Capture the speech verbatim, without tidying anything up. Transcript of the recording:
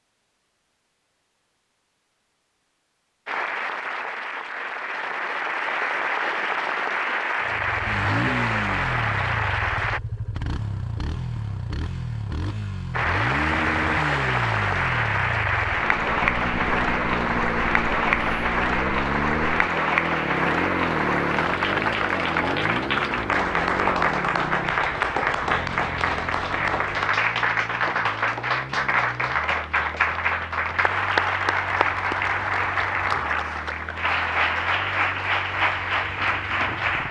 (no speech)